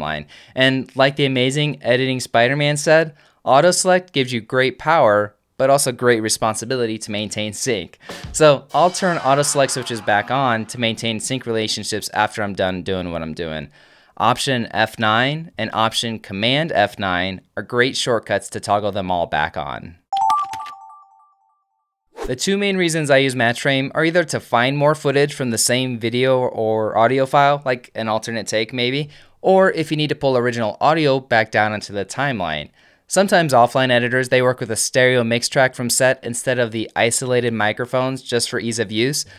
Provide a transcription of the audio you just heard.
line. And like the amazing Editing Spider-Man said, auto-select gives you great power, but also great responsibility to maintain sync. So I'll turn auto-select switches back on to maintain sync relationships after I'm done doing what I'm doing. Option F9 and Option Command F9 are great shortcuts to toggle them all back on. The two main reasons I use match frame are either to find more footage from the same video or audio file, like an alternate take maybe, or if you need to pull original audio back down into the timeline. Sometimes offline editors, they work with a stereo mix track from set instead of the isolated microphones just for ease of use,